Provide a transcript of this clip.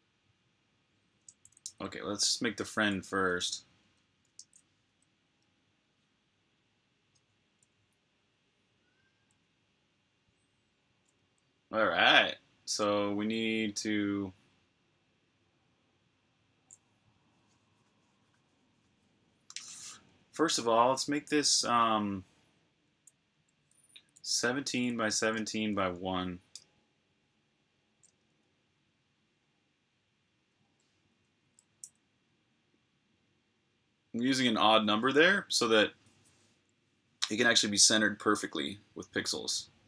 Okay, let's just make the friend first. All right, so we need to first of all, let's make this 17 by 17 by 1. I'm using an odd number there so that it can actually be centered perfectly with pixels.